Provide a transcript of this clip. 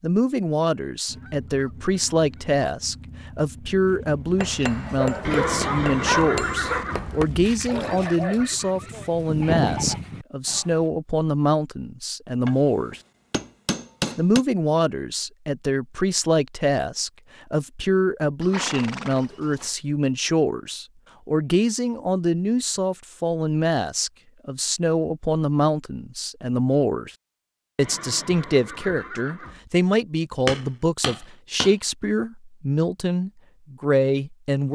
The moving waters, at their priest-like task of pure ablution round Earth's human shores, or gazing on the new soft fallen mask of snow upon the mountains and the moors. The moving waters, at their priest-like task of pure ablution round Earth's human shores, or gazing on the new soft fallen mask of snow upon the mountains and the moors. Its distinctive character, they might be called the books of Shakespeare, Milton, Gray, and